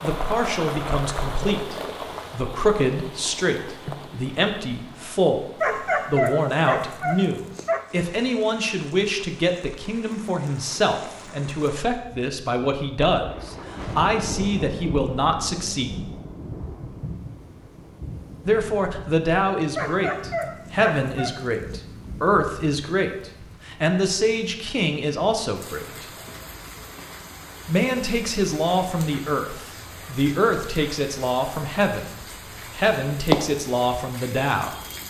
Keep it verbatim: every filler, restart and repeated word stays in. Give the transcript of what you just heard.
The partial becomes complete, the crooked straight, the empty full, the worn out new. If anyone should wish to get the kingdom for himself, and to effect this by what he does, I see that he will not succeed. Therefore, the Tao is great, heaven is great, earth is great, and the sage king is also great. Man takes his law from the earth, the earth takes its law from heaven, heaven takes its law from the Tao.